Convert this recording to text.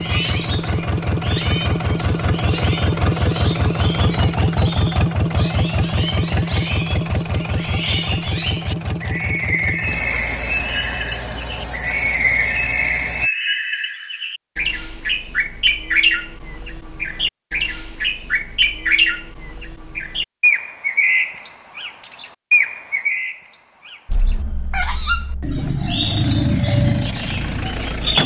(no speech)